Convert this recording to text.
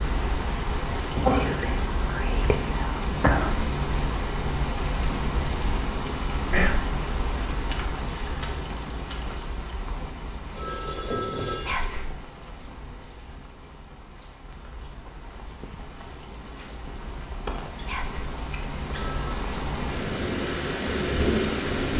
(no speech)